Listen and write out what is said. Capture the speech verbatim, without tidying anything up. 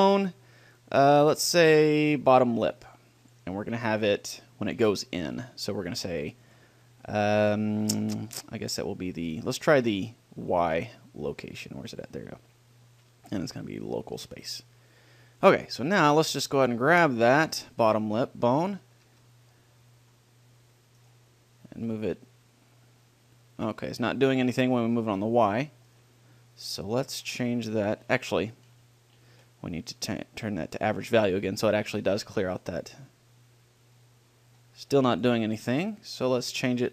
Uh, let's say bottom lip, and we're going to have it when it goes in. So we're going to say, um, I guess that will be the, let's try the Y location. Where's it at? There you go. And it's going to be local space. Okay, so now let's just go ahead and grab that bottom lip bone and move it. Okay, it's not doing anything when we move it on the Y. So let's change that. Actually, we need to turn that to average value again so it actually does clear out that. Still not doing anything, so let's change it